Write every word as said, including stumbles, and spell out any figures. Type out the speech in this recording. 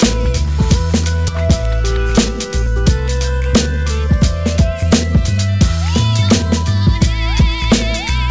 (no speech)